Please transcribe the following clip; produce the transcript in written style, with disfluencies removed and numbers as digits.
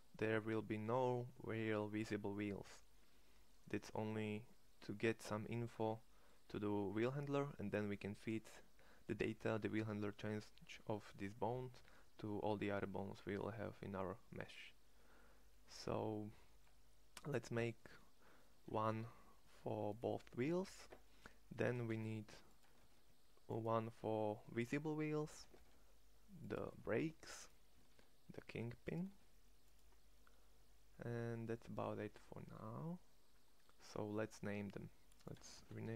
there will be no real visible wheels. That's only to get some info to the wheel handler, and then we can feed the data the wheel handler change of these bones to all the other bones we will have in our mesh. So let's make one for both wheels. Then we need one for visible wheels, the brakes, the kingpin, and that's about it for now. So let's name them. Let's rename